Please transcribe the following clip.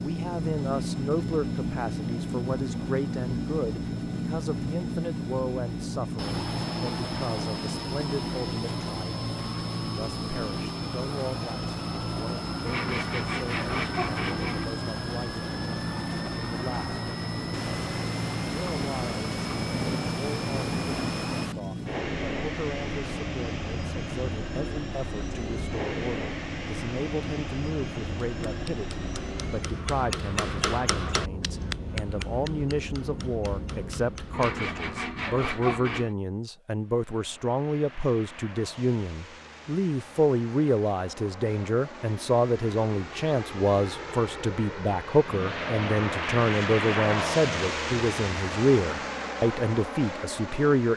We have in us nobler capacities for what is great and good because of the infinite woe and suffering than because of the splendid ultimate triumph. Thus perished Stonewall Jackson, one of the greatest of soldiers and one of the most upright in the last. For a while, the whole army was thought, but Hooker and his subordinates exerted every effort to restore order. This enabled him to move with great rapidity, but deprived him of his wagon trains and of all munitions of war except cartridges. Both were Virginians, and both were strongly opposed to disunion. Lee fully realized his danger and saw that his only chance was first to beat back Hooker and then to turn and overwhelm Sedgwick, who was in his rear. Fight and defeat a superior